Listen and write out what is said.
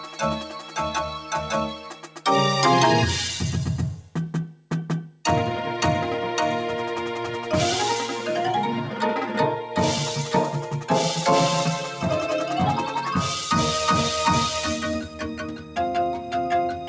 (no speech)